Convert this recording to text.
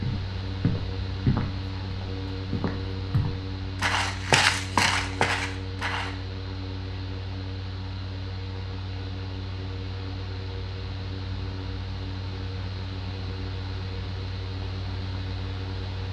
(no speech)